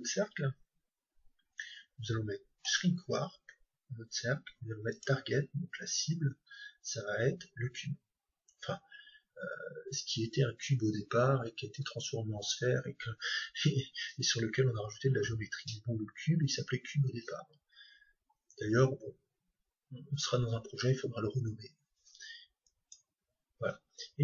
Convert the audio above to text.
cercle. Nous allons mettre shrinkwrap, notre cercle, nous allons mettre target, donc la cible, ça va être le cube. Enfin, ce qui était un cube au départ et qui a été transformé en sphère et sur lequel on a rajouté de la géométrie. Bon, le cube, il s'appelait cube au départ. D'ailleurs, bon, on sera dans un projet, il faudra le renommer. Voilà.